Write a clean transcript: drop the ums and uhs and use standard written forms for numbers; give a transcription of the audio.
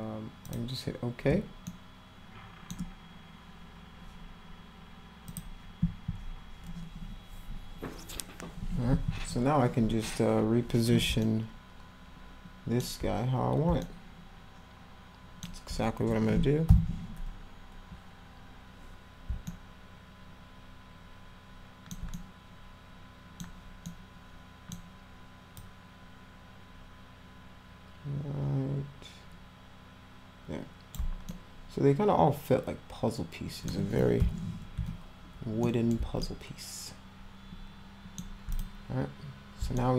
and just hit OK. Alright, so now I can just reposition this guy how I want it. That's exactly what I'm going to do. So they kind of all fit like puzzle pieces, a very wooden puzzle piece. All right, so now